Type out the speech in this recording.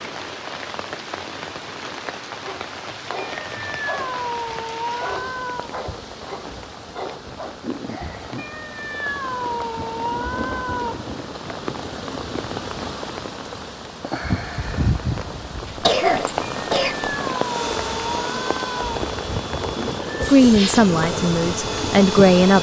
Green in some lighting moods, and grey in others.